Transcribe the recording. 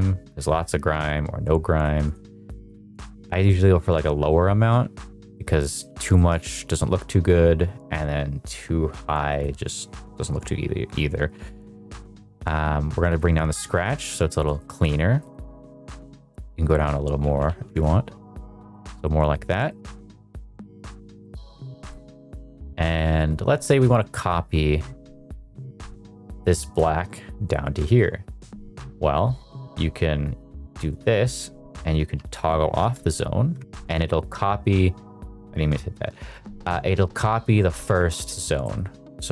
there's lots of grime or no grime. I usually go for like a lower amount because too much doesn't look too good, and then too high just doesn't look too either. We're going to bring down the scratch so it's a little cleaner. You can go down a little more if you want. So more like that. And let's say we want to copy this black down to here. Well, you can do this and you can toggle off the zone and it'll copy, I didn't mean to hit that. It'll copy the first zone.